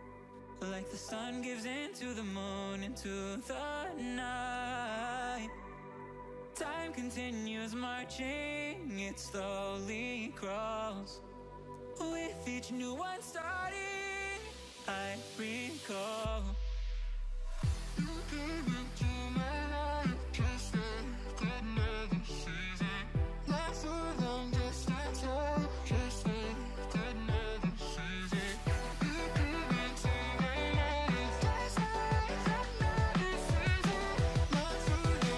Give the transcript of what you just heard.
Like the sun gives into the moon, into the night. Time continues marching, it slowly crawls. With each new one starting, I recall. You gave into my life, just like I'd never seen it. Not so long, just a time, just like I'd never seen it. You gave into my life, just like I'd never seen it. Not so long,